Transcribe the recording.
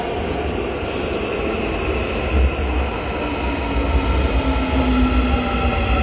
(no speech)